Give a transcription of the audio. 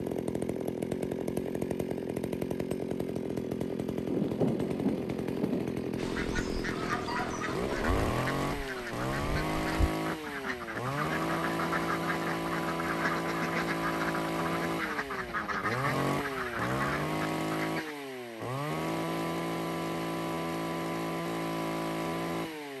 (no speech)